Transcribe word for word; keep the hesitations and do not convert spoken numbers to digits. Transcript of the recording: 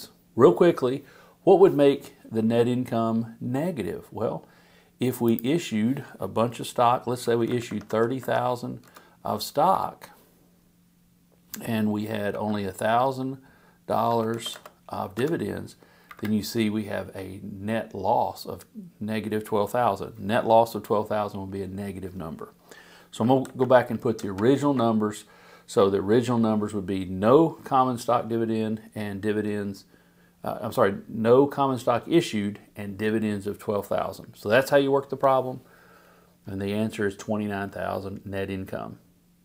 Real quickly, what would make the net income negative? Well, if we issued a bunch of stock, let's say we issued thirty thousand of stock, and we had only one thousand dollars of dividends, then you see we have a net loss of negative twelve thousand. Net loss of twelve thousand would be a negative number. So I'm going to go back and put the original numbers. So the original numbers would be no common stock dividend and dividends, uh, I'm sorry, no common stock issued and dividends of twelve thousand. So that's how you work the problem. And the answer is twenty-nine thousand net income.